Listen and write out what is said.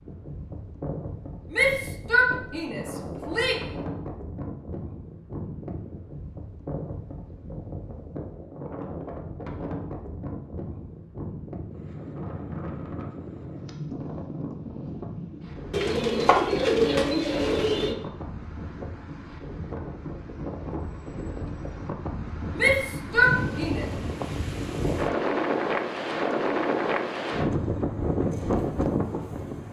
Mr. Penis, please!